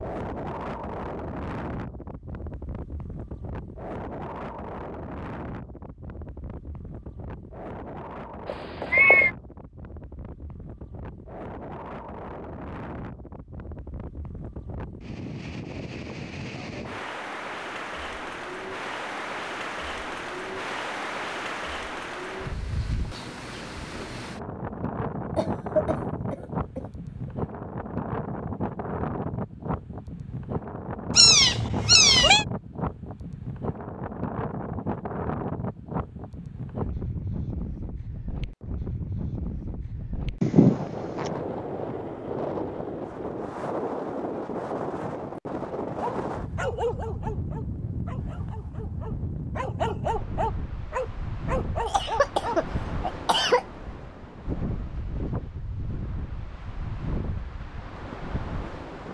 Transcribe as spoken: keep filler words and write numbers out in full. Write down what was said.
(no speech)